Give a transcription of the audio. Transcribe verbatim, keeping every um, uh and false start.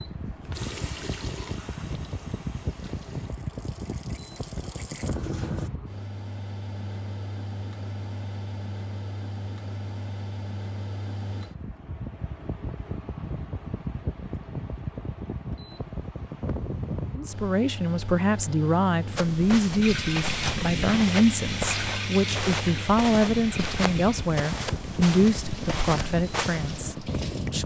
Inspiration was perhaps derived from these deities by burning incense, which, if we follow evidence obtained elsewhere, induced the prophetic trance.